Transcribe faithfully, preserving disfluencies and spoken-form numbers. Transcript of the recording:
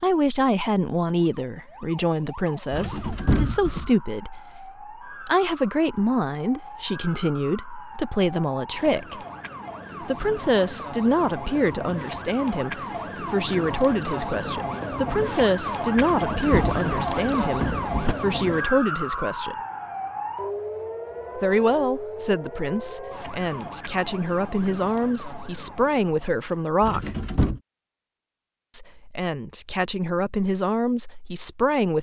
"I wish I hadn't one either," rejoined the princess. "It is so stupid. I have a great mind," she continued, "to play them all a trick." The princess did not appear to understand him, for she retorted his question. The princess did not appear to understand him, for she retorted his question. "Very well," said the prince, and catching her up in his arms, he sprang with her from the rock. And catching her up in his arms, he sprang with